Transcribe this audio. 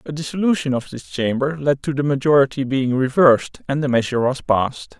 A dissolution of this chamber led to the majority being reversed and the measure was passed.